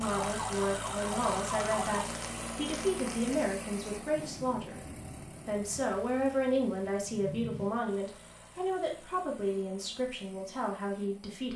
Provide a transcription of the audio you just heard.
When Wallace, I read that he defeated the Americans with great slaughter. And so, wherever in England I see a beautiful monument, I know that probably the inscription will tell how he defeated